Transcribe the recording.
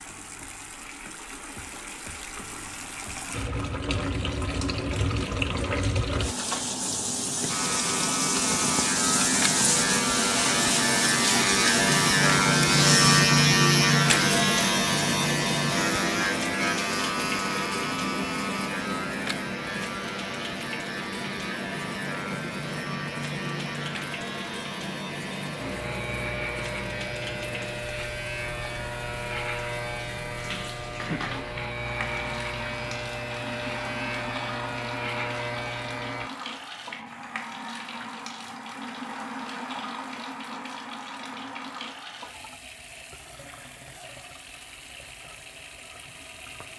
(no speech)